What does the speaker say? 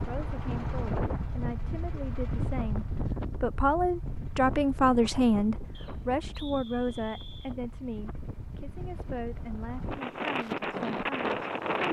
Rosa came forward, and I timidly did the same. But Paula, dropping Father's hand, rushed toward Rosa and then to me, kissing us both and laughing and crying at the same time.